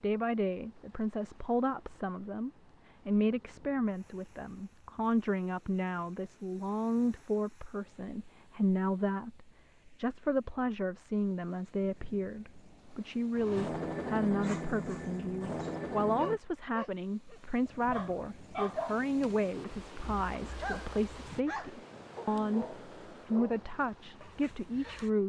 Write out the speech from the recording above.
Day by day, the princess pulled up some of them and made experiments with them, conjuring up now this longed-for person and now that, just for the pleasure of seeing them as they appeared. But she really had another purpose in view. While all this was happening, Prince Ratibor was hurrying away with his prize to a place of safety. And with a touch, give to each ruse